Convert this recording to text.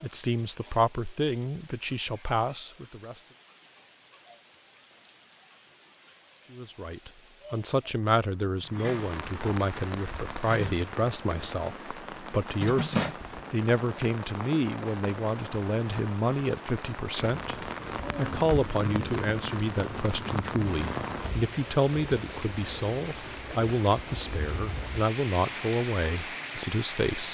It seems the proper thing that she shall pass with the rest of it. She was right. On such a matter there is no one to whom I can with propriety address myself, but to yourself. They never came to me when they wanted to lend him money at 50 per cent. I call upon you to answer me that question truly, and if you tell me that it could be so, I will not despair, and I will not go away to his face.